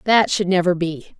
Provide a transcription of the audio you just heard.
That should never be.